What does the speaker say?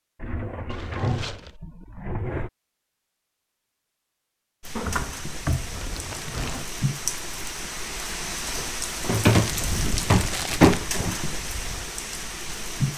(no speech)